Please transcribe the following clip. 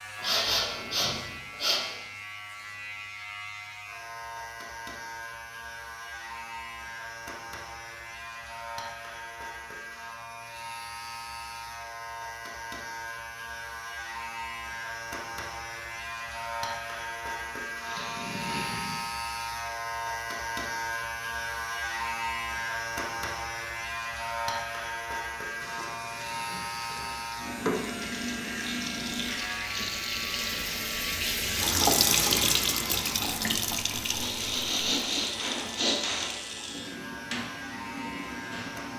(no speech)